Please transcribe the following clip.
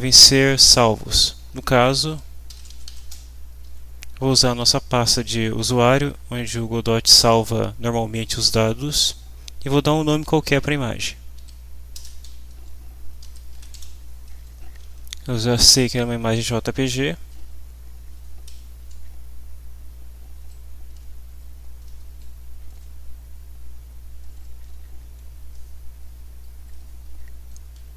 devem ser salvos. No caso, vou usar a nossa pasta de usuário, onde o Godot salva normalmente os dados, e vou dar um nome qualquer para a imagem. Eu já sei que é uma imagem JPG.